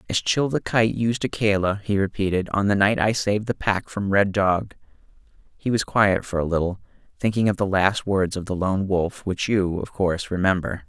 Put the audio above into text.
"Is Chill the Kite used to Kayla," he repeated, "on the night I saved the pack from Red Dog." He was quiet for a little, thinking of the last words of the lone wolf, which you, of course, remember.